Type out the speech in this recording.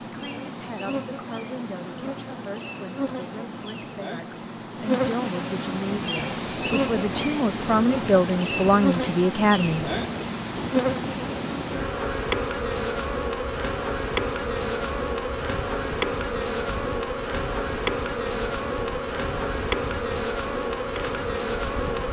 Please head up the car window to catch the first glimpse of the red brick barracks and Gilwood the gymnasium, which were the two most prominent buildings belonging to the academy.